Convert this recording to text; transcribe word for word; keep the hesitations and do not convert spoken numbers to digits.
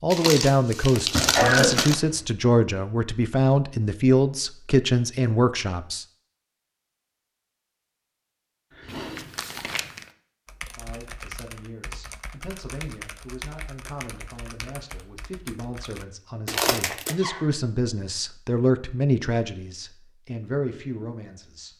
All the way down the coast from Massachusetts to Georgia were to be found in the fields, kitchens, and workshops. Five to seven years. In Pennsylvania, it was not uncommon to find a master with fifty bondservants on his estate. In this gruesome business, there lurked many tragedies and very few romances.